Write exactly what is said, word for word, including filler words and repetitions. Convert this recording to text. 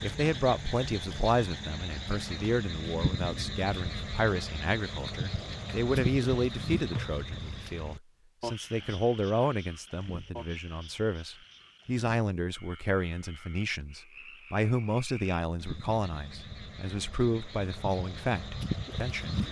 If they had brought plenty of supplies with them and had persevered in the war without scattering for piracy and agriculture, they would have easily defeated the Trojans in the field, since they could hold their own against them with the division on service. These islanders were Carians and Phoenicians, by whom most of the islands were colonized, as was proved by the following fact. Attention.